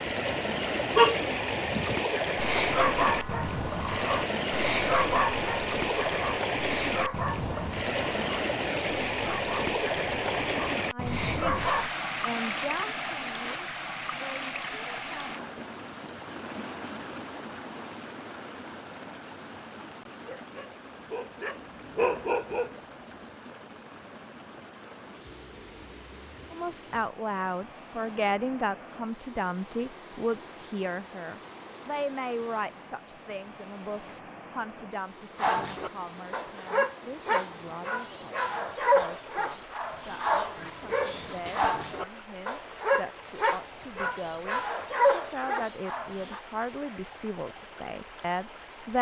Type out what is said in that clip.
Almost out loud, forgetting that Humpty Dumpty would hear her. They may write such things in a book, Humpty Dumpty said in a calmer tone. This was rather that said on him that she ought to be going. She felt that it would hardly be civil to stay.